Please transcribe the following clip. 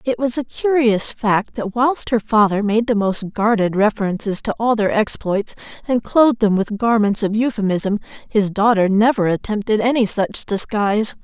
It was a curious fact that whilst her father made the most guarded references to all their exploits and clothed them with garments of euphemism, his daughter never attempted any such disguise.